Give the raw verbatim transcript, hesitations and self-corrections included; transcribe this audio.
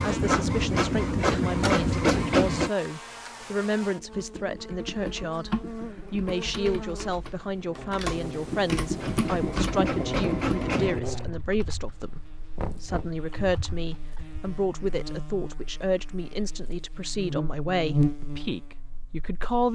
As the suspicion strengthened in my mind that it was so, the remembrance of his threat in the churchyard, "You may shield yourself behind your family and your friends, I will strike at you through the dearest and the bravest of them," suddenly recurred to me, and brought with it a thought which urged me instantly to proceed on my way. Peak, you could call